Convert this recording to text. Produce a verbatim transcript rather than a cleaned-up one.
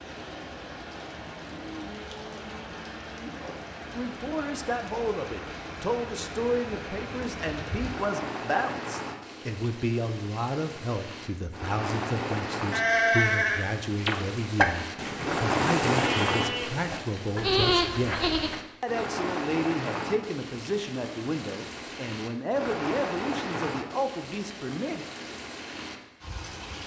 Reporters got hold of it, told the story in the papers, and Pete was bounced. It would be a lot of help to the thousands of youngsters who are graduating every year, but I don't think it's practicable just yet. That excellent lady had taken a position at the window, and whenever the evolutions of the Alta Beast permitted,